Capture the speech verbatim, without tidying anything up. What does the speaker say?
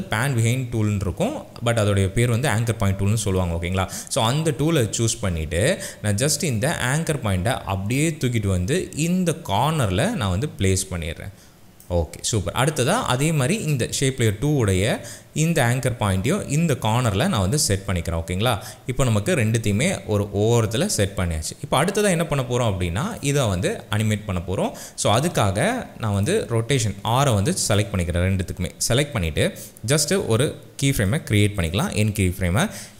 Pan behind டூல்னு இருக்கும், but அதோடைய பேர் வந்து ஆங்கர் பாயிண்ட் டூல்னு சொல்லுவாங்க. ஓகேங்களா? ஸோ அந்த டூலை சூஸ் பண்ணிவிட்டு நான் ஜஸ்ட் இந்த ஆங்கர் பாயிண்ட்டை அப்படியே தூக்கிட்டு வந்து இந்த கார்னரில் நான் வந்து ப்ளேஸ் பண்ணிடுறேன். Okay, super. அடுத்ததாக அதே மாதிரி இந்த ஷேப் லேயர் டூ உடைய இந்த ஆங்கர் பாயிண்ட்டையும் இந்த கார்னரில் நான் வந்து செட் பண்ணிக்கிறேன். ஓகேங்களா? இப்போ நமக்கு ரெண்டுத்தையுமே ஒரு ஓரத்தில் செட் பண்ணியாச்சு. இப்போ அடுத்ததாக என்ன பண்ண போகிறோம் அப்படின்னா இதை வந்து அனிமேட் பண்ண போகிறோம். ஸோ அதுக்காக நான் வந்து ரொட்டேஷன் ஆரை வந்து செலக்ட் பண்ணிக்கிறேன். ரெண்டுத்துக்குமே செலக்ட் பண்ணிவிட்டு ஜஸ்ட்டு ஒரு கீ ஃப்ரேமை க்ரியேட் பண்ணிக்கலாம். என் கீ ஃப்ரேமை